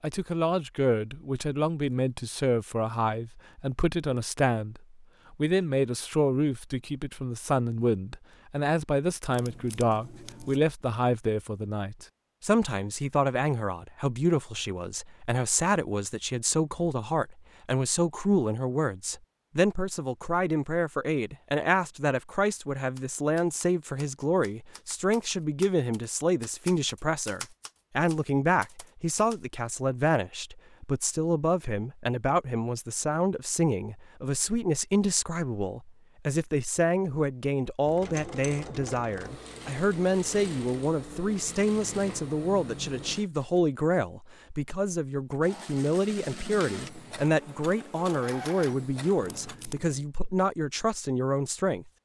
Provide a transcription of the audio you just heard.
I took a large gourd, which had long been meant to serve for a hive, and put it on a stand. We then made a straw roof to keep it from the sun and wind, and as by this time it grew dark, we left the hive there for the night. Sometimes he thought of Angharad, how beautiful she was, and how sad it was that she had so cold a heart, and was so cruel in her words. Then Percival cried in prayer for aid, and asked that if Christ would have this land saved for his glory, strength should be given him to slay this fiendish oppressor. And looking back, he saw that the castle had vanished, but still above him and about him was the sound of singing, of a sweetness indescribable, as if they sang who had gained all that they desired. I heard men say you were one of 3 stainless knights of the world that should achieve the Holy Grail, because of your great humility and purity, and that great honor and glory would be yours, because you put not your trust in your own strength.